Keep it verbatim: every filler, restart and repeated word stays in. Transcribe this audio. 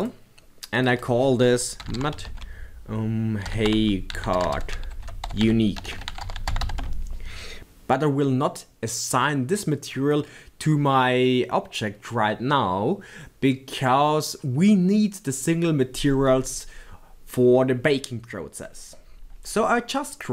and I call this mat um, hey card unique. But I will not assign this material to my object right now, because we need the single materials for the baking process. So I just